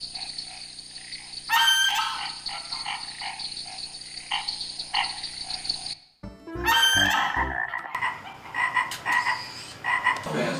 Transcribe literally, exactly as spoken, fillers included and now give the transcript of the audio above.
(no speech)